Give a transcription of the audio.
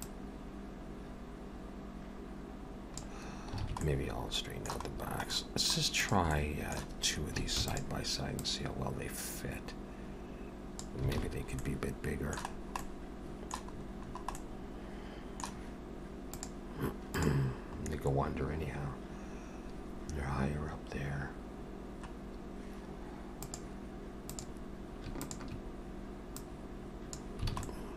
Maybe I'll straighten out the backs. Let's just try 2 of these side by side and see how well they fit. Maybe they could be a bit bigger. They go under anyhow. They're higher up there.